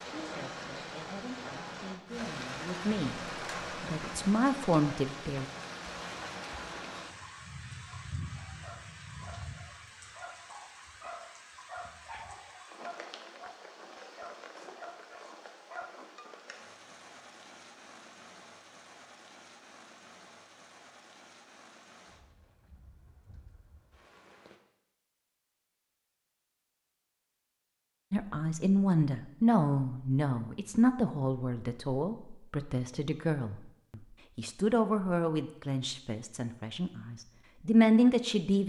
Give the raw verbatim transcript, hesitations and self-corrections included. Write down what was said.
With me, but it's my formative period. Her eyes in wonder. No, no, it's not the whole world at all, protested the girl. He stood over her with clenched fists and flashing eyes, demanding that she leave